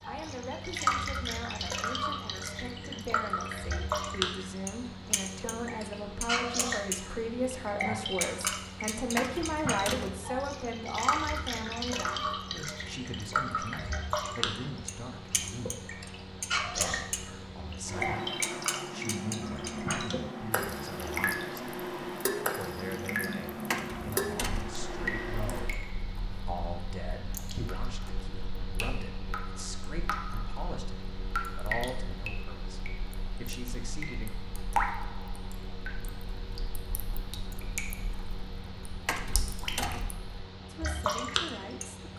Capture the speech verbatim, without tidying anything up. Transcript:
I am the representative now of an ancient and respected baronetcy, he resumed, in a tone as of apology for his previous heartless words, and to make you my wife would so offend all my family that... She could distinguish nothing, but the room was dark and gloomy. Then, all of a sudden, she moved like a million beings of the waters, for there they lay, in a long, straight row, all dead. He washed it, rubbed it, scraped it, and polished it, but all to no purpose. If she succeeded in... To a setting to rights, the